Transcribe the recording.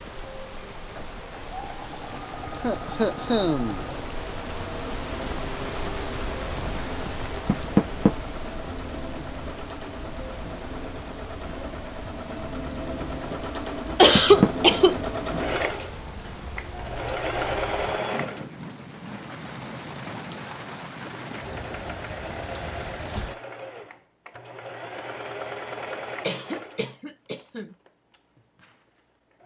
(no speech)